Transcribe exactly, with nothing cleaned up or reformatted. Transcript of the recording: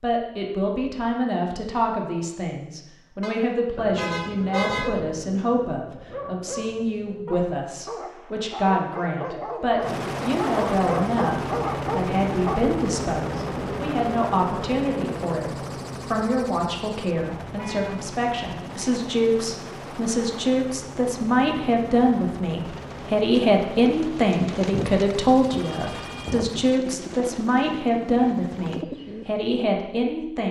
But it will be time enough to talk of these things when we have the pleasure you now put us in hope of, of seeing you with us, which God grant. But you know well enough that had we been disposed, we had no opportunity for it, from your watchful care and circumspection. Missus Jukes, Missus Jukes, this might have done with me, had he had anything that he could have told you of. Missus Jukes, this might have done with me, had he had anything